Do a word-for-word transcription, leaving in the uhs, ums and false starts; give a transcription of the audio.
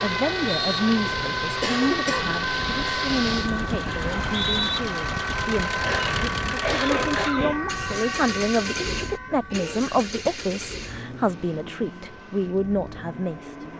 A vendor of newspapers came to the pub, thrusting an evening paper into me being curious. The inspector detective and concealed muscular's handling of the intricate mechanism of the office has been a treat we would not have missed.